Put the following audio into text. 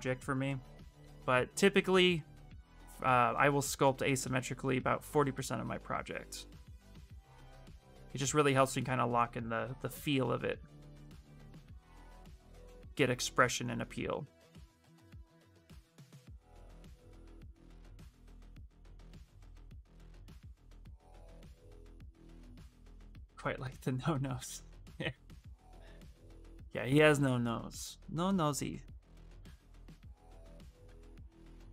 object for me. But typically, I will sculpt asymmetrically about 40% of my project. It just really helps me kind of lock in the feel of it. Get expression and appeal. Quite like the no nose. Yeah, he has no nose. No nosy.